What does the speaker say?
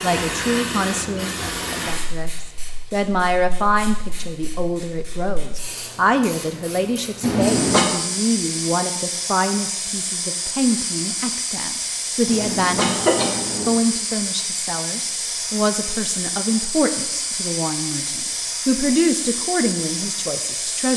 Like a true connoisseur of Vaccarex, to admire a fine picture the older it grows. I hear that her ladyship's face is really one of the finest pieces of painting extant, with the advantage of going to furnish his cellars, was a person of importance to the wine merchant, who produced accordingly his choicest treasures.